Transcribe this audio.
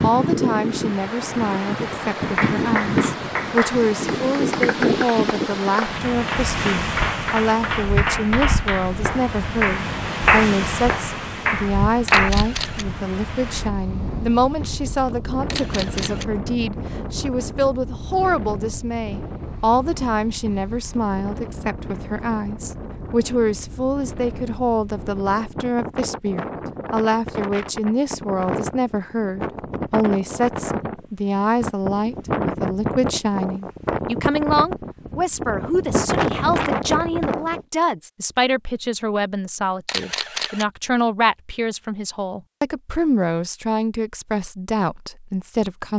All the time she never smiled except with her eyes, which were as full as they could hold of the laughter of the street, a laughter which in this world is never heard, only such the eyes alight with the liquid shining. The moment she saw the consequences of her deed she was filled with horrible dismay. All the time she never smiled except with her eyes, which were as full as they could hold of the laughter of the spirit, a laughter which in this world is never heard, only sets the eyes alight with the liquid shining. You coming along? Whisper, who the sooty hell's the Johnny in the black duds? The spider pitches her web in the solitude. The nocturnal rat peers from his hole. Like a primrose trying to express doubt instead of